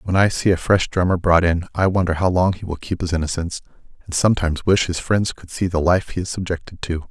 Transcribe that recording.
When I see a fresh drummer brought in, I wonder how long he will keep his innocence, and sometimes wish his friends could see the life he is subjected to.